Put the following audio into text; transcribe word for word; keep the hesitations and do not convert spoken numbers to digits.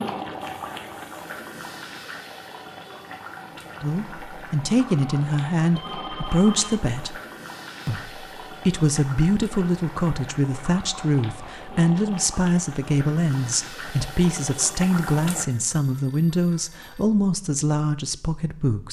And taking it in her hand, approached the bed. It was a beautiful little cottage with a thatched roof and little spires at the gable ends, and pieces of stained glass in some of the windows almost as large as pocket books.